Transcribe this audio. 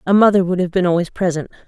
A mother would have been always present,